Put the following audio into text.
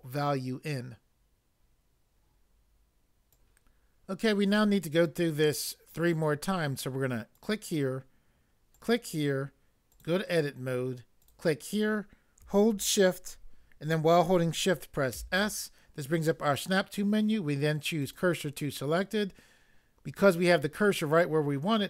value in. Okay, we now need to go through this 3 more times. So we're going to click here, go to edit mode, click here, hold shift, and then while holding shift, press S. This brings up our snap to menu. We then choose cursor to selected. Because we have the cursor right where we want it,